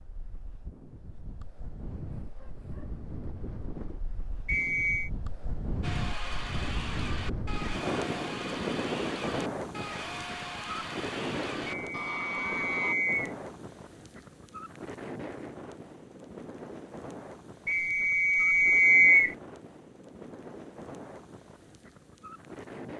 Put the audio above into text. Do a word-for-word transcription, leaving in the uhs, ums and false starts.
(no speech)